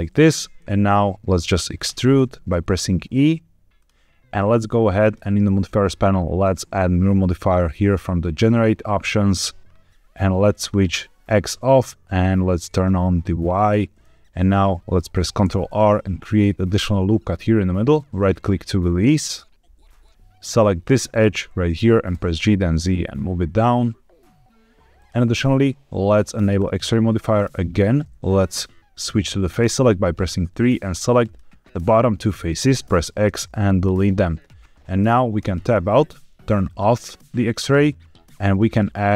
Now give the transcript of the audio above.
like this. And now let's just extrude by pressing E. And let's go ahead and in the modifiers panel, let's add mirror modifier here from the generate options. And let's switch X off and let's turn on the Y. And now let's press Ctrl R and create additional loop cut here in the middle. Right click to release. Select this edge right here and press G then Z and move it down. And additionally, let's enable X-ray modifier again. Let's switch to the face select by pressing 3 and select the bottom two faces, press X and delete them. And now we can tab out, turn off the X-ray, and we can add